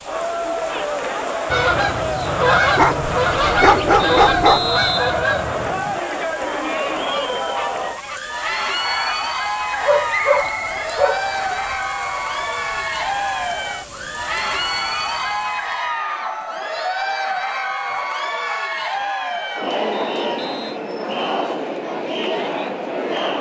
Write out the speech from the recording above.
(no speech)